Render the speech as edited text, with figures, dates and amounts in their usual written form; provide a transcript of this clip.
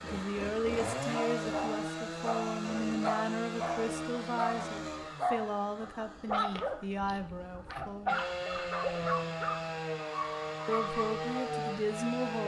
In the earliest years of lustre form, and in the manner of a crystal visor, fill all the cup beneath the eyebrow full. Though appropriate to the dismal